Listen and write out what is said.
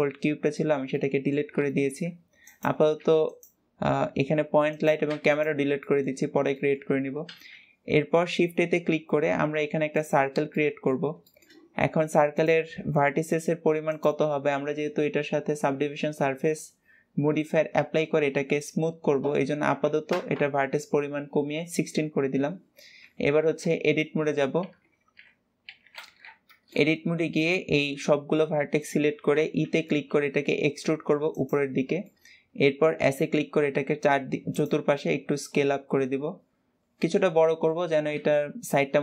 Default কিউবটা ছিল আমি সেটাকে ডিলিট করে দিয়েছি। আপাতত এখানে পয়েন্ট লাইট এবং ক্যামেরা ডিলিট করে দিচ্ছি, পরে ক্রিয়েট করে নিব। এরপর শিফট এতে ক্লিক করে আমরা এখানে একটা সার্কেল ক্রিয়েট করব। এখন সার্কেলের ভার্টিসেসের পরিমাণ কত হবে, আমরা যেহেতু এটার সাথে সাবডিভিশন সারফেস মডিফায়ার অ্যাপ্লাই করে এটাকে স্মুথ করব, এই জন্য আপাতত এটার ভার্টিস পরিমাণ কমিয়ে 16 করে দিলাম। এবার হচ্ছে এডিট মোডে যাব। এডিট মোডে গিয়ে এই সবগুলো ভার্টেক্স সিলেক্ট করে ইতে ক্লিক করে এটাকে এক্সট্রুড করব উপরের দিকে। এরপর এসে ক্লিক করে এটাকে চতুর্পাশে একটু স্কেল আপ করে দিব, কিছুটা বড় করব যেন এটার সাইডটা